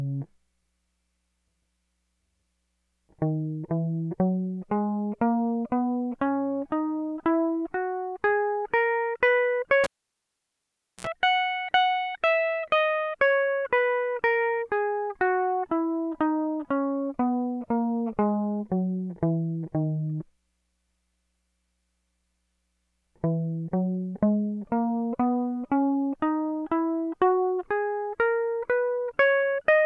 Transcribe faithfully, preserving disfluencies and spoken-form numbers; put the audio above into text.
(no speech)